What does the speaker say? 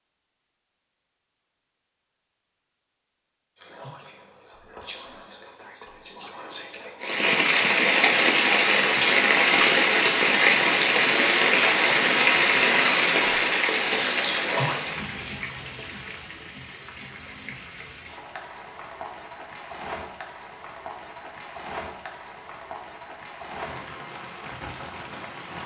(no speech)